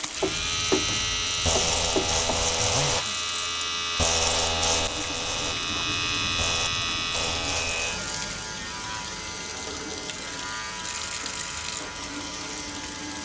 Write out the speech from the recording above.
(no speech)